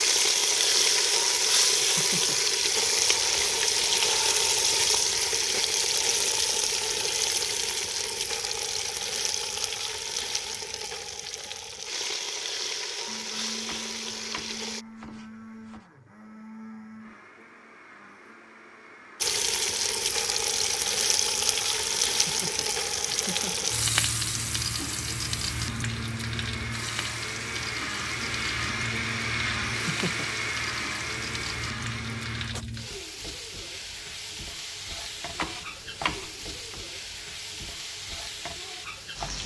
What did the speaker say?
(no speech)